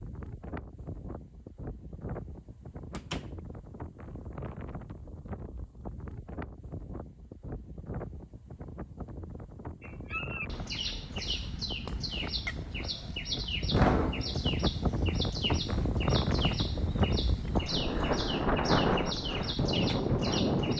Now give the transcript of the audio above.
(no speech)